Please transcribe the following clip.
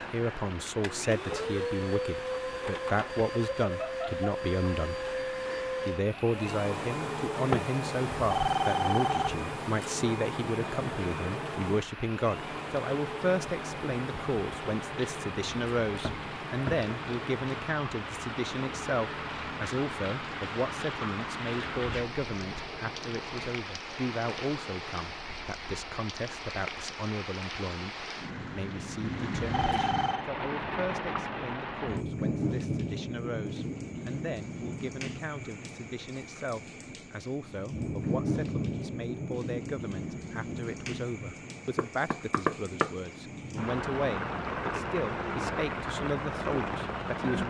Hereupon Saul said that he had been wicked, but that what was done could not be undone. He therefore desired him to honour him so far that the multitude might see that he would accompany him in worshipping God. So I will first explain the cause whence this sedition arose, and then will give an account of the sedition itself, as also of what settlements made for their government after it was over. Do thou also come, that this contest about this honourable employment may receive determination. So I will first explain the cause whence this sedition arose, and then will give an account of the sedition itself, as also of what settlements made for their government after it was over. But abated at his brother's words, and went away, but still he spake to some of the soldiers that he was